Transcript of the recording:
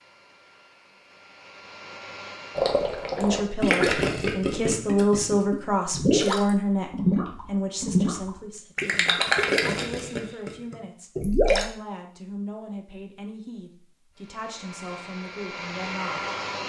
Under her pillow, and kissed the little silver cross which she wore on her neck, and which Sister Simplice had given her. After listening for a few minutes, the young lad, to whom no one had paid any heed, detached himself from the group and ran off.